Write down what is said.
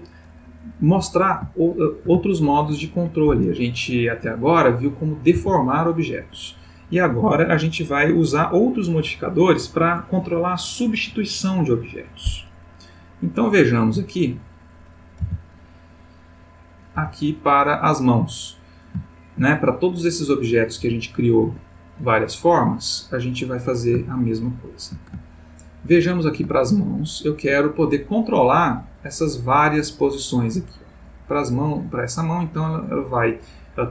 mostrar outros modos de controle. A gente até agora viu como deformar objetos. E agora a gente vai usar outros modificadores para controlar a substituição de objetos. Então vejamos aqui para as mãos. Para todos esses objetos que a gente criou várias formas, a gente vai fazer a mesma coisa. Vejamos aqui para as mãos, eu quero poder controlar essas várias posições aqui. Para essa mão, então, ela